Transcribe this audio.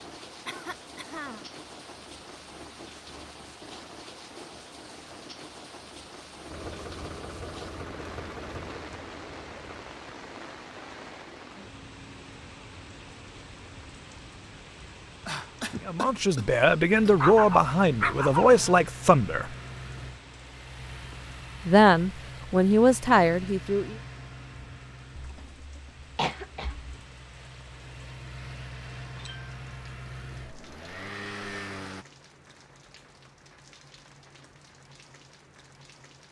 A monstrous bear began to roar behind me with a voice like thunder. Then, when he was tired, he threw...